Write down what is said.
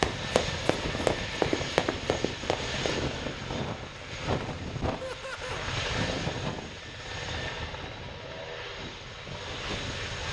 (no speech)